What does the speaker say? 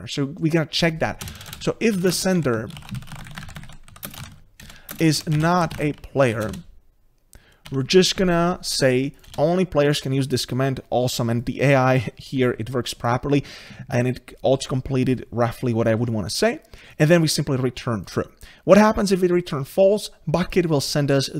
So we gotta check that. So if the sender is not a player, we're just gonna say only players can use this command. Awesome. And the AI here, it works properly and it also completed roughly what I would want to say. And then we simply return true. What happens if we return false? Bukkit will send us